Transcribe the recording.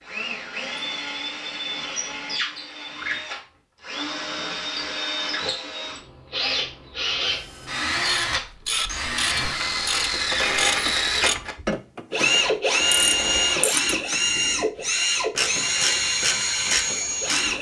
(no speech)